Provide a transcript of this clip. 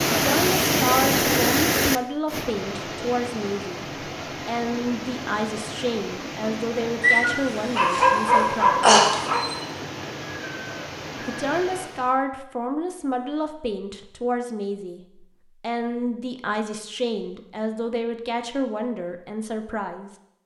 John starts to smuggle a paint towards Maisie, and the eyes exchange as though they would catch her wonder and surprise. He turned the scarred, formless smuggle of paint towards Maisie, and the eyes exchanged as though they would catch her wonder and surprise.